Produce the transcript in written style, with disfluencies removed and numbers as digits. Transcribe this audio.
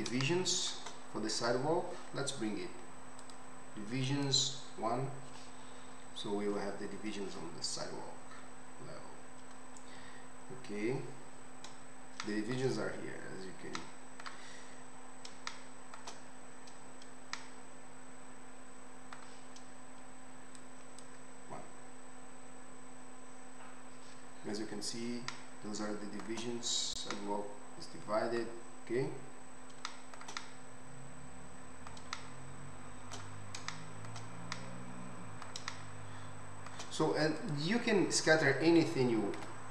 divisions for the sidewall. Let's bring it. Divisions 1. So we will have the divisions on the sidewalk level. Okay, the divisions are here, as you can. As you can see, those are the divisions. Sidewalk is divided. Okay. So, and you can scatter anything